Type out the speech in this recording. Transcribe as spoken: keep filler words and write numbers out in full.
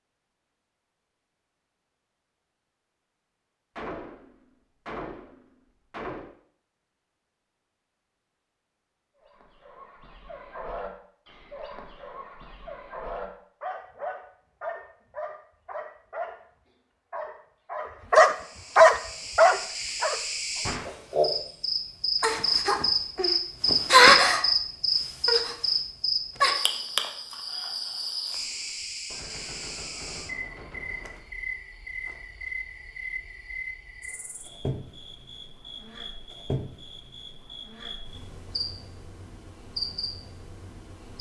(no speech)